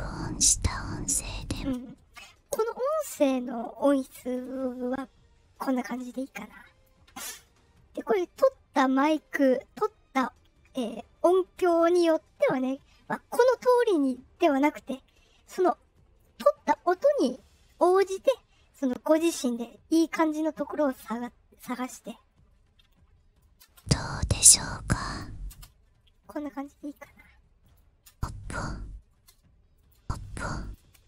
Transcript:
録音した音声で、この音声の音質はこんな感じでいいかな。で、これ撮ったマイク、撮った、音響によってはね、この通りにではなくて、その撮った音に応じて、そのご自身でいい感じのところを探して。どうでしょうか。こんな感じでいいかな。